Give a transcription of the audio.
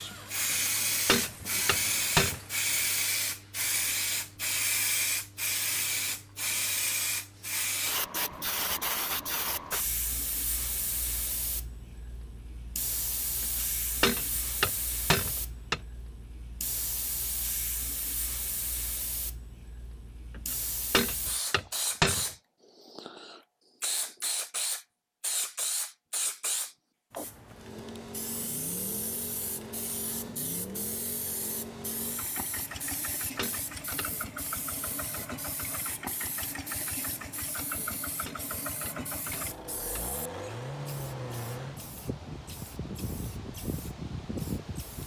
(no speech)